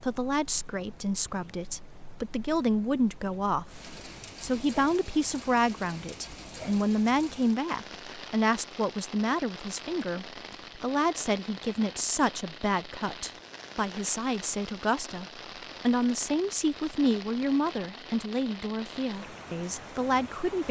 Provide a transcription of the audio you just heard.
So the lad scraped and scrubbed it, but the gilding wouldn't go off. So he bound a piece of rag round it, and when the man came back and asked what was the matter with his finger, the lad said he'd given it such a bad cut. By his side sate Augusta, and on the same seat with me were your mother and Lady Dorothea. The lad couldn't